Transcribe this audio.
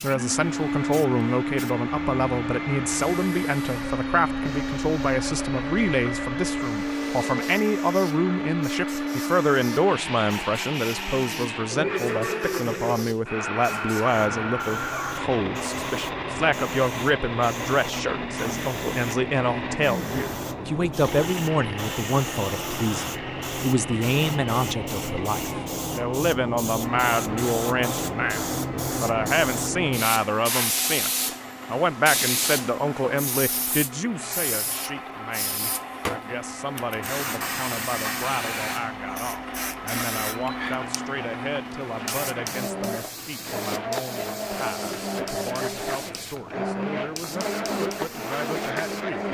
There is a central control room located on an upper level, but it needs seldom be entered, for the craft can be controlled by a system of relays from this room, or from any other room in the ship. He further endorsed my impression that his pose was resentful by fixing upon me with his light blue eyes a look of cold suspicion. Slack up your grip in my dress shirt, says Uncle Emsley, and I'll tell you. He waked up every morning with the one thought of pleasing. It was the aim and object of her life. They're living on the Mad Mule Ranch now, but I haven't seen either of them since. I went back and said to Uncle Emsley, "Did you say a sheep man?" I guess somebody held the counter by the bridle while I got off, and then I walked out straight ahead till I butted against the mesquite on my lonely path. The boys tell the story, so there was nothing to it but to drive up to Hat Creek.